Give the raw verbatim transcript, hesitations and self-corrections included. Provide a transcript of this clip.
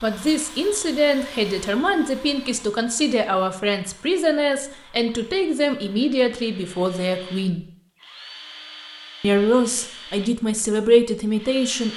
But this incident had determined the Pinkies to consider our friends prisoners and to take them immediately before their queen. Nervous, I did my celebrated imitation